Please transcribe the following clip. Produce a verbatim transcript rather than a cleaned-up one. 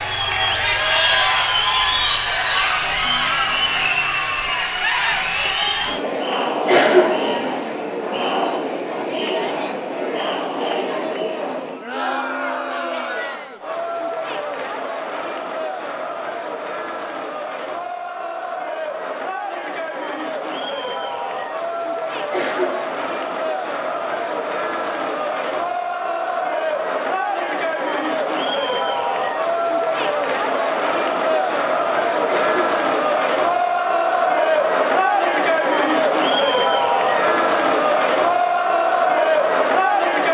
(no speech)